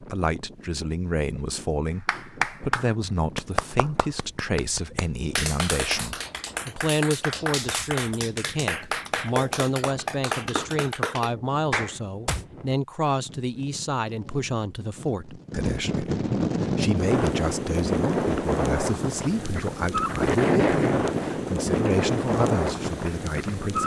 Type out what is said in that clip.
A light drizzling rain was falling, but there was not the faintest trace of any inundation. The plan was to ford the stream near the camp, march on the west bank of the stream for 5 miles or so, then cross to the east side and push on to the fort, said Ashley. She may be just dozing off into a merciful sleep until outcry will wake her. Consideration for others should be the guiding principle.